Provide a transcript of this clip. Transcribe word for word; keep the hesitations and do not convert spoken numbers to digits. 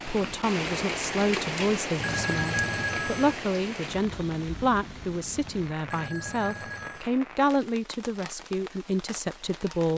Poor Tommy was not slow to voice his dismay, but luckily the gentleman in black, who was sitting there by himself, came gallantly to the rescue and intercepted the ball.